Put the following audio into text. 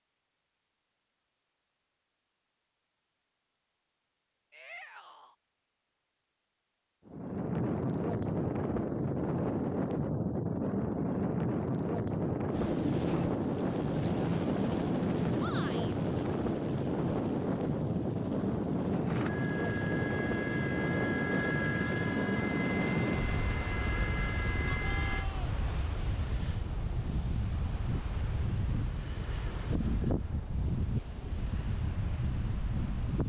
(no speech)